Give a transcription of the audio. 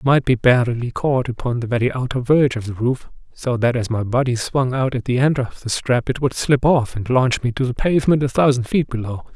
might be barely caught upon the very outer verge of the roof, so that as my body swung out at the end of the strap it would slip off and launch me to the pavement 1,000 feet below.